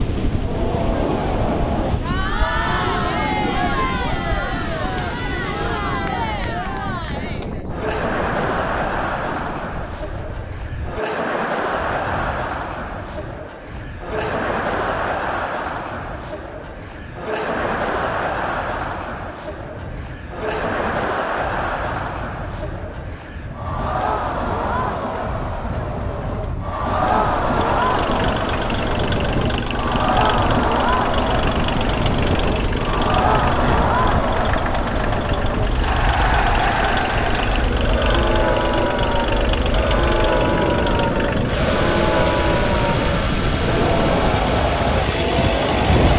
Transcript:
(no speech)